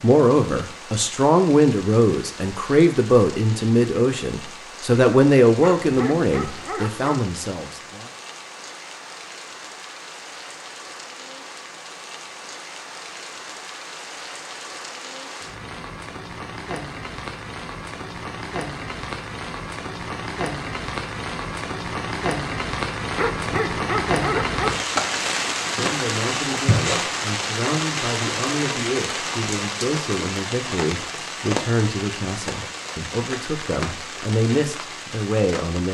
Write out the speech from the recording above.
Moreover, a strong wind arose and carried the boat into mid-ocean, so that when they awoke in the morning, they found themselves surrounded by the army of the earth, who were rejoicing in their victory, returned to the castle, and overtook them, and they missed their way on the